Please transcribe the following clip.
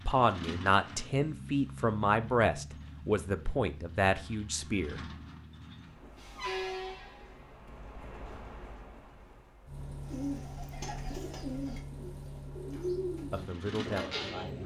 upon me, not 10 feet from my breast, was the point of that huge spear. Of the little devil.